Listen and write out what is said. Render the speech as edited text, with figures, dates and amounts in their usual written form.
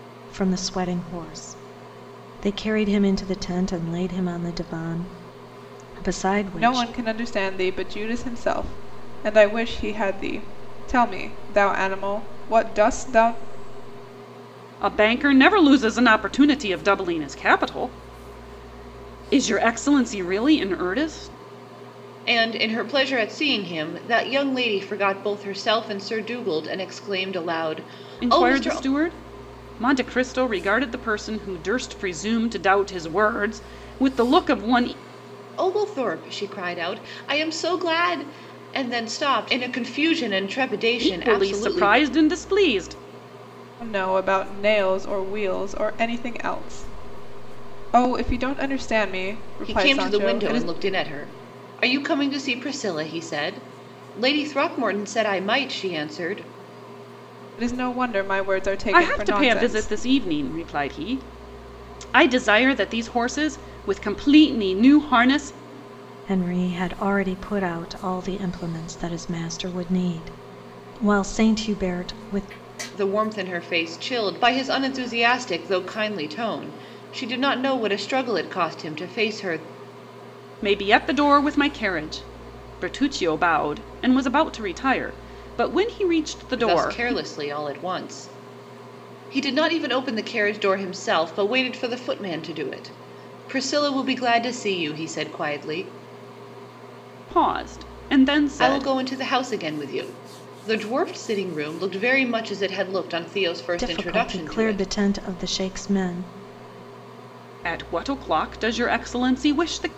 from the sweating horse. They carried him into the tent and laid him on the divan, beside which... No one can understand thee but Judas himself, and I wish he had thee. Tell me, thou animal, what dost thou... A banker never loses an opportunity of doubling his capital. Is your excellency really in earnest? And in her pleasure at seeing him, that young lady forgot both herself and Sir Dugald, and exclaimed aloud, inquired the steward. Monte Cristo regarded the person who durst presume to doubt his words with the look of one... Oglethorpe, she cried out, I am so glad, and then stopped in a confusion and trepidation, equally surprised and displeased. Know about nails or wheels or anything else. Oh, if you don't understand me, replied Sancho. He came to the window and looked in at her. Are you coming to see Priscilla? He said. Lady Throckmorton said I might, she answered. It is no wonder my words are taken for nonsense. I have to pay a visit this evening, replied he. I desire that these horses, with completely new harness... Henry had already put out all the implements that his master would need, while Saint Hubert, with the warmth in her face chilled by his unenthusiastic though kindly tone, she did not know what a struggle it cost him to face her, may be at the door with my carriage. Bertuccio bowed, and was about to retire, but when he reached the door... Thus carelessly all at once. He did not even open the carriage door himself, but waited for the footman to do it. Priscilla will be glad to see you, he said quietly. Paused, and then said... I will go into the house again with you. The dwarfed sitting room looked very much as it had looked on Theo's first introduction to it. Cleared the tent of the Sheikh's men. At what o'clock does your excellency wish the